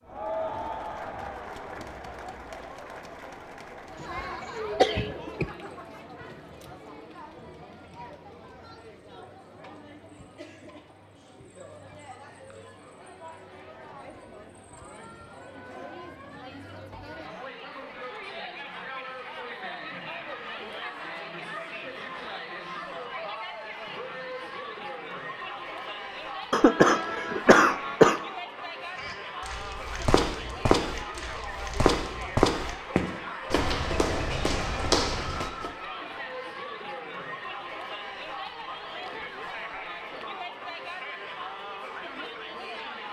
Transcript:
(no speech)